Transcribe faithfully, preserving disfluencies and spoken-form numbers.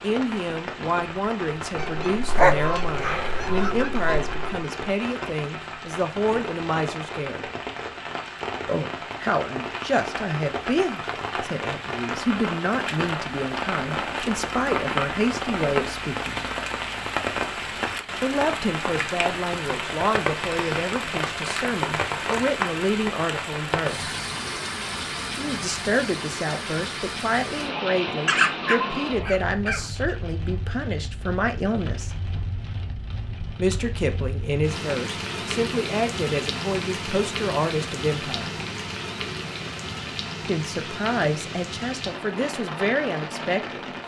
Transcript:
In him, wide wanderings have produced a narrow mind, when empire has become as petty a thing as the hoard in a miser's garret. Oh, how unjust I have been, said Aunt Louise, who did not mean to be unkind, in spite of her hasty way of speaking. They loved him for his bad language long before he had ever preached a sermon or written a leading article in verse. He was disturbed at this outburst, but quietly and gravely repeated that I must certainly be punished for my illness. Mister Kipling, in his verse, simply acted as a pointed poster artist of empire. In surprise and Chastel, for this was very unexpected,